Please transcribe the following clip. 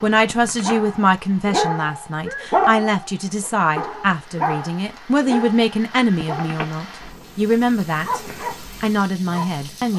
When I trusted you with my confession last night, I left you to decide, after reading it, whether you would make an enemy of me or not. You remember that? I nodded my head.